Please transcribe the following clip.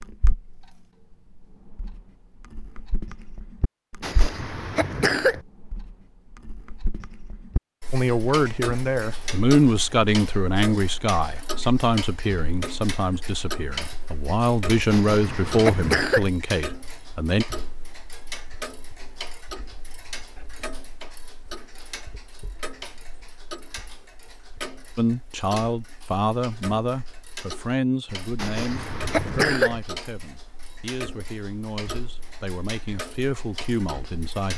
Only a word here and there. The moon was scudding through an angry sky, sometimes appearing, sometimes disappearing. A wild vision rose before him of killing Kate, and then... child, father, mother, her friends, her good name, the very light of heaven. Ears were hearing noises, they were making a fearful tumult inside